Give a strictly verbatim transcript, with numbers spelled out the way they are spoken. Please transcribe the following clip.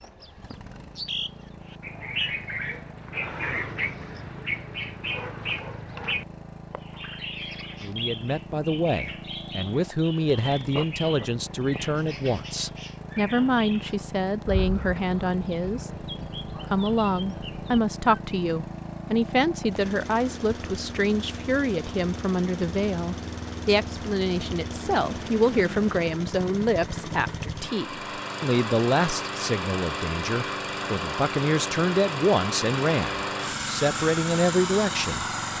whom he had met by the way, and with whom he had had the intelligence to return at once. "Never mind," she said, laying her hand on his. "Come along. I must talk to you." And he fancied that her eyes looked with strange fury at him from under the veil. The explanation itself you will hear from Graham's own lips after tea. Only the last signal of danger, for the buccaneers turned at once and ran, separating in every direction,